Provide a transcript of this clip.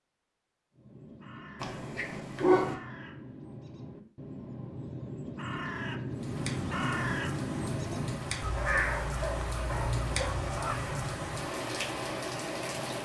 (no speech)